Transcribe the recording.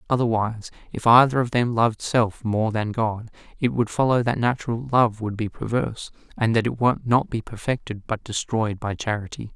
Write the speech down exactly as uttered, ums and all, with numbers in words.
Otherwise, if either of them loved self more than God, it would follow that natural love would be perverse, and that it would not be perfected but destroyed by charity.